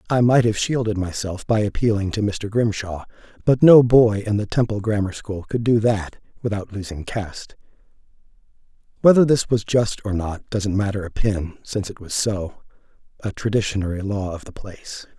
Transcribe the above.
I might have shielded myself by appealing to Mr. Grimshaw, but no boy in the Temple Grammar School could do that without losing caste. Whether this was just or not doesn't matter a pin, since it was so, a traditionary law of the place.